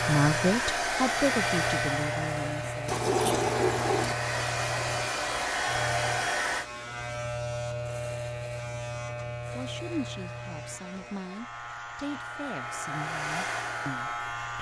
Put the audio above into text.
Margaret had better future than that woman said. Why shouldn't she have some of mine? Date fair somewhere.